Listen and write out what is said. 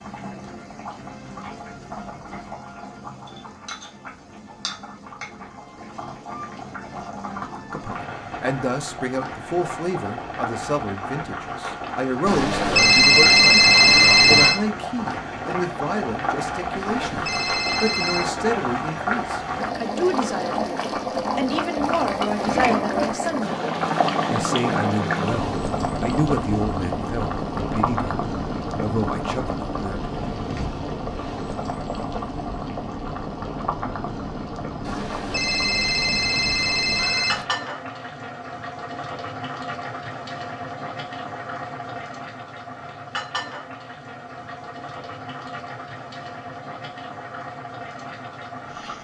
and thus bring out the full flavor of the cellared vintages. I arose and argued about content with a high key and with violent gesticulation. Let the noise steadily increase. I do desire that, and even more do I desire that like sunlight. I say I knew it well. I knew what the old man felt and pitied him, although I chuckled at that.